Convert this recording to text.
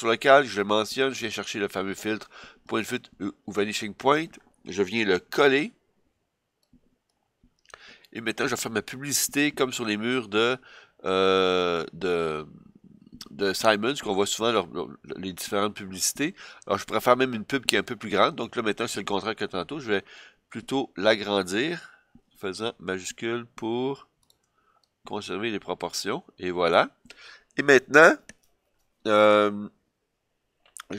sur lequel je le mentionne, je viens chercher le fameux filtre point de fuite ou vanishing point. Je viens le coller. Et maintenant, je vais faire ma publicité comme sur les murs de Simons, qu'on voit souvent les différentes publicités. Alors, je pourrais faire même une pub qui est un peu plus grande. Donc là, maintenant, c'est le contraire que tantôt. Je vais plutôt l'agrandir, faisant majuscule pour conserver les proportions. Et voilà. Et maintenant, je